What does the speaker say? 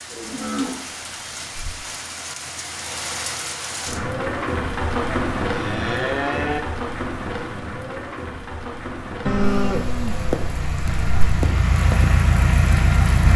(no speech)